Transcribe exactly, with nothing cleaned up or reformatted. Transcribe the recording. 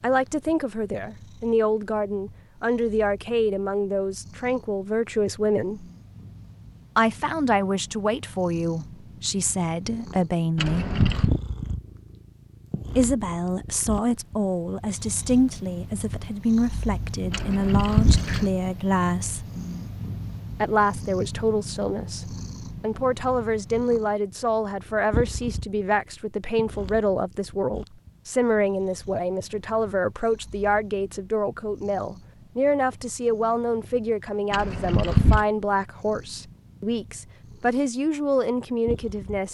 I like to think of her there, in the old garden, under the arcade among those tranquil, virtuous women. I found I wished to wait for you, she said, urbanely. Isabel saw it all as distinctly as if it had been reflected in a large, clear glass. At last there was total stillness, and poor Tulliver's dimly lighted soul had forever ceased to be vexed with the painful riddle of this world. Simmering in this way, Mister Tulliver approached the yard gates of Dorlcote Mill, near enough to see a well-known figure coming out of them on a fine black horse. Weeks, but his usual incommunicativeness